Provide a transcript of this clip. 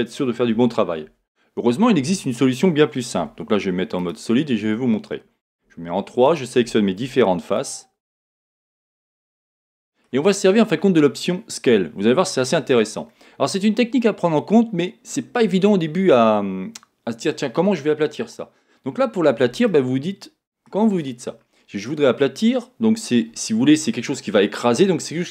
être sûr de faire du bon travail. Heureusement, il existe une solution bien plus simple. Donc là, je vais me mettre en mode solide et je vais vous montrer. Je me mets en 3, je sélectionne mes différentes faces. Et on va se servir en fin de compte de l'option Scale. Vous allez voir, c'est assez intéressant. Alors c'est une technique à prendre en compte, mais c'est pas évident au début à se dire, tiens, comment je vais aplatir ça? Donc là, pour l'aplatir, ben, vous vous dites, comment vous dites ça? Je voudrais aplatir, donc si vous voulez, c'est quelque chose qui va écraser, donc c'est quelque chose